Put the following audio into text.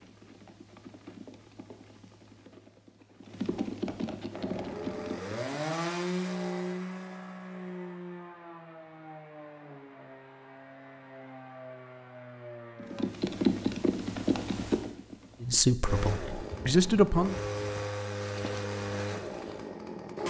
Superable. Resisted upon